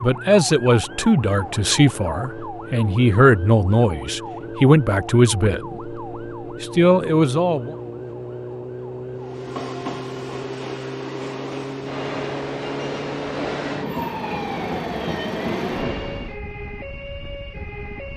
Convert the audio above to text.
But as it was too dark to see far, and he heard no noise, he went back to his bed. Still, it was all...